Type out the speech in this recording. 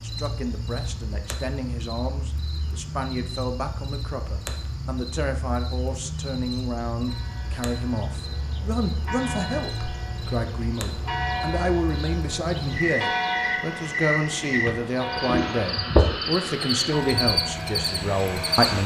Struck in the breast and extending his arms, the Spaniard fell back on the crupper, and the terrified horse, turning round, carried him off. "Run! Run for help!" cried Grimaud, "and I will remain beside him here." "Let us go and see whether they are quite dead, or if they can still be helped," suggested Raoul, lightening